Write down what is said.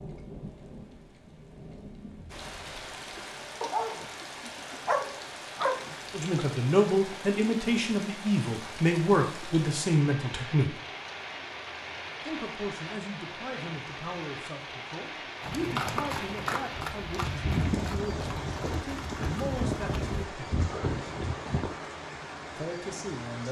Judgment of the noble and imitation of the evil may work with the same mental technique. In proportion as you deprive him of the power of self-control, you deprive him of that upon which his individual responsibility and moral status depend.